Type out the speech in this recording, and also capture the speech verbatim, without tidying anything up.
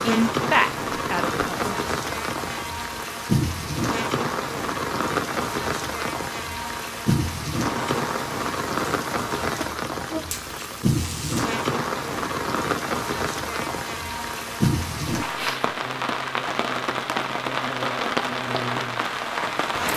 in fact out of the couple.